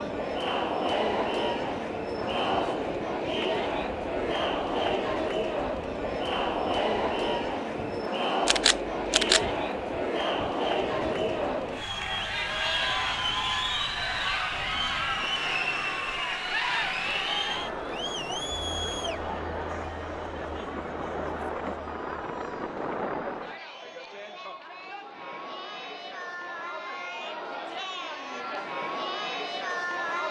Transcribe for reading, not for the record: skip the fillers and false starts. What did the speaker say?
(no speech)